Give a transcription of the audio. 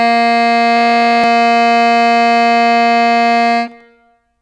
(no speech)